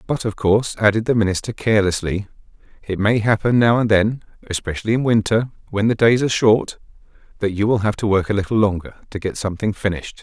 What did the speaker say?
But of course, added the minister carelessly, it may happen now and then, especially in winter, when the days are short, that you will have to work a little longer to get something finished.